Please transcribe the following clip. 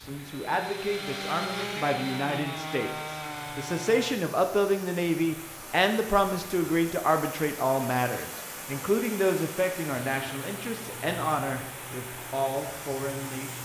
To advocate disarmament by the United States, the cessation of upbuilding the Navy, and the promise to agree to arbitrate all matters, including those affecting our national interests and honor with all foreign nations.